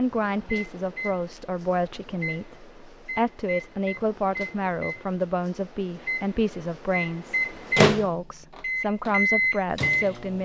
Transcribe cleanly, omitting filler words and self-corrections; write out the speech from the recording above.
grind pieces of roast or boiled chicken meat. Add to it an equal part of marrow from the bones of beef and pieces of brains, 2 yolks, some crumbs of bread soaked in